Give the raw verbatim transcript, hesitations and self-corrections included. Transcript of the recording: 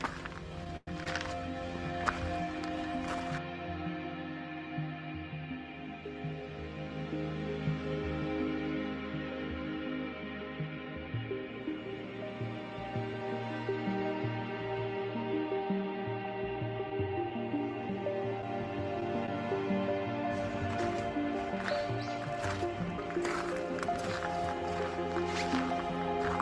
(no speech)